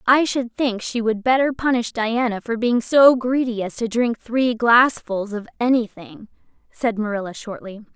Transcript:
I should think she would better punish Diana for being so greedy as to drink 3 glassfuls of anything, said Marilla shortly.